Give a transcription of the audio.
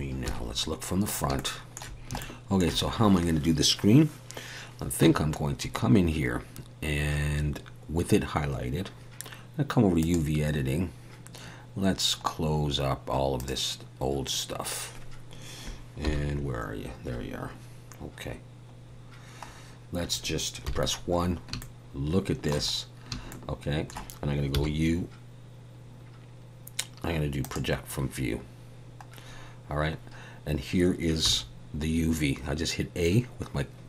Now let's look from the front. Okay, so how am I going to do the screen? I think I'm going to come in here and with it highlighted, I'm going to come over to UV editing. Let's close up all of this old stuff. And where are you? There you are. Okay. Let's just press 1. Look at this. Okay. And I'm going to go U. I'm going to do project from view. All right. And here is the UV. I just hit A with my